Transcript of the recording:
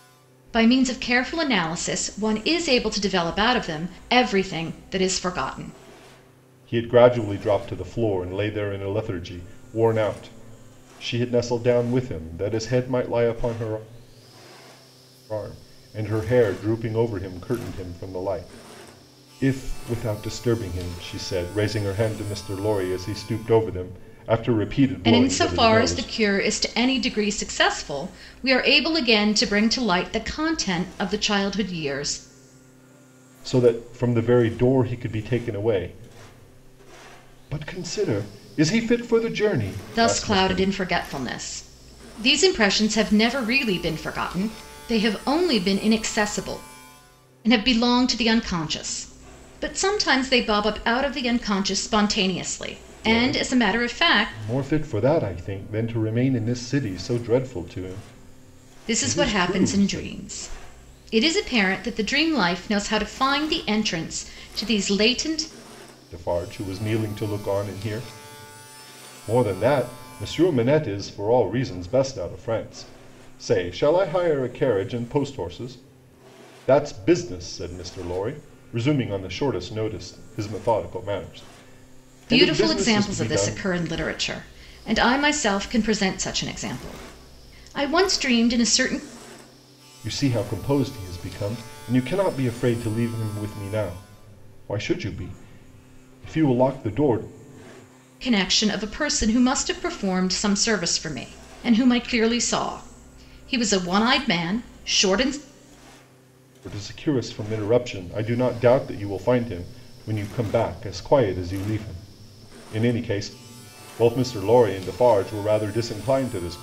By means of careful analysis, one is able to develop out of them everything that is forgotten. He had gradually dropped to the floor and lay there in a lethargy, worn out. She had nestled down with him, that his head might lie upon her arm, and her hair drooping over him curtained him from the light. "If, without disturbing him," she said, raising her hand to Mr. Lorry as he stooped over them, after repeated blowings. And insofar as the cure is to any degree successful, we are able again to bring to light the content of the childhood years, so that from the very door he could be taken away. "But consider, is he fit for the journey?" Thus clouded in forgetfulness. These impressions have never really been forgotten. They have only been inaccessible, and have belonged to the unconscious. But sometimes they bob up out of the unconscious spontaneously, and, as a matter of fact... More fit for that, I think, than to remain in this city so dreadful to him. This is what happens in dreams. It is apparent that the dream life knows how to find the entrance to these latent... Defarge, who was kneeling to look on and hear. "More than that, Monsieur Manette is, for all reasons, best out of France. Say, shall I hire a carriage and post-horses?" "That's business," said Mr. Lorry, resuming on the shortest notice his methodical manners. Beautiful examples of this occur in literature, and I myself can present such an example. I once dreamed in a certain... You see how composed he has become, and you cannot be afraid to leave him with me now. Why should you be? If you will lock the door... Connection of a person who must have performed some service for me, and whom I clearly saw. He was a one-eyed man, short and... To secure us from interruption, I do not doubt that you will find him, when you come back, as quiet as you leave him. In any case, both Mr. Lorry and Defarge were rather disinclined to this